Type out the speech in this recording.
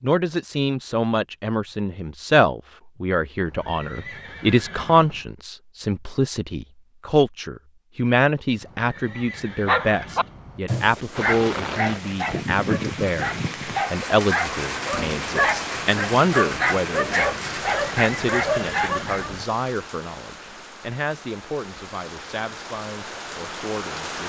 Nor does it seem so much Emerson himself we are here to honor. It is conscience, simplicity, culture, humanity's attributes at their best, yet applicable if need be to average affairs, and eligible may exist, and wonder whether it does. Hence it is connected with our desire for knowledge, and has the importance of either satisfying or thwarting